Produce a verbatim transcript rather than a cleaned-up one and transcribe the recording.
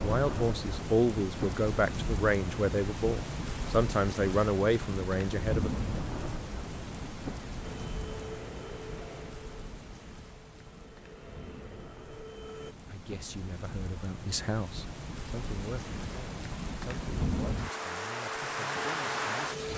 Wild horses always will go back to the range where they were born. Sometimes they run away from the range ahead of them. I guess you never heard about this house. Something worth your time. Something that won't destroy you.